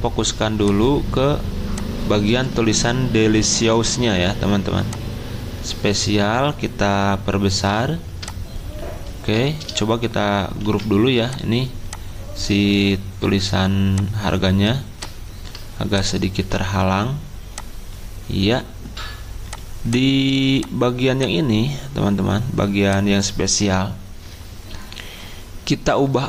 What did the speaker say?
fokuskan dulu ke bagian tulisan delicious-nya ya teman-teman. Spesial kita perbesar. Oke, coba kita grup dulu ya. Ini si tulisan harganya agak sedikit terhalang. Iya. Di bagian yang ini teman-teman, bagian yang spesial, kita ubah